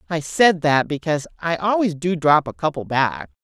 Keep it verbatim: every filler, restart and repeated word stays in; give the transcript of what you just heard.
I said that because I always do drop a couple back.